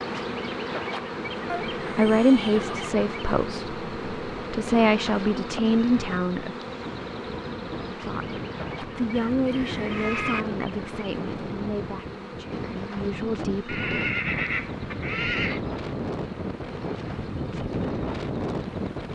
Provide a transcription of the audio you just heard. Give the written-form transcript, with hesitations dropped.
I write in haste to save post, to say I shall be detained in town. The young lady showed no sign of excitement and lay back in the chair in her usual deep